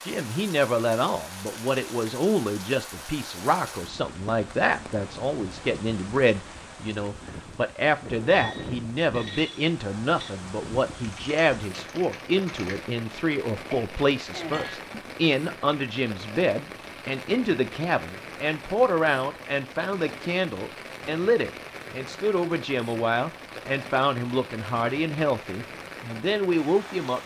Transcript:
Jim, he never let on, but what it was only just a piece of rock or something like that. That's always getting into bread, you know. But after that, he never bit into nothing but what he jabbed his fork into it in 3 or 4 places first. In under Jim's bed, and into the cabin, and poured around, and found the candle, and lit it, and stood over Jim a while, and found him looking hearty and healthy. And then we woke him up